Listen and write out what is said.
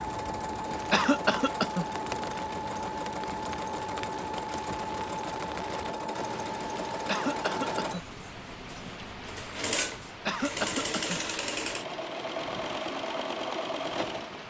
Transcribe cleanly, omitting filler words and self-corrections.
(no speech)